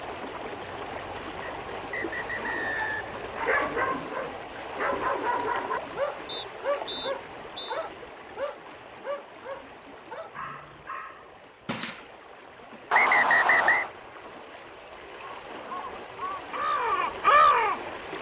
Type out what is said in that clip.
(no speech)